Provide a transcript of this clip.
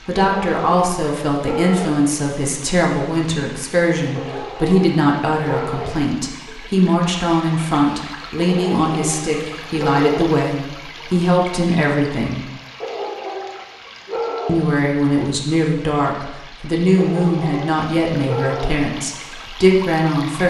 The doctor also felt the influence of his terrible winter excursion, but he did not utter a complaint. He marched on in front, leaning on his stick. He lighted the way. He helped in everything. In January, when it was nearly dark, for the new moon had not yet made her appearance, Dick ran on first.